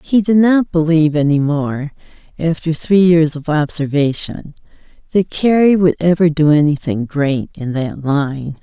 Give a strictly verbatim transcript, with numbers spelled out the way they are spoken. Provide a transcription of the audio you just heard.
He did not believe anymore, after three years of observation, that Carrie would ever do anything great in that line.